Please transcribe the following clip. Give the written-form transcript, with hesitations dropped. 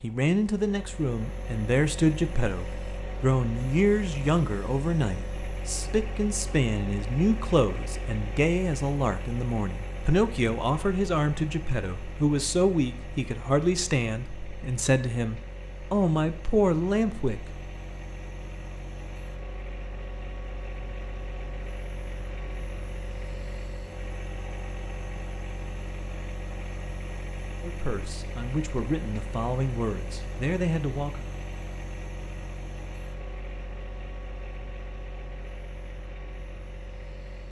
He ran into the next room, and there stood Geppetto, grown years younger overnight, spick and span in his new clothes and gay as a lark in the morning. Pinocchio offered his arm to Geppetto, who was so weak he could hardly stand, and said to him, "Oh, my poor lampwick!" A purse on which were written the following words. There they had to walk.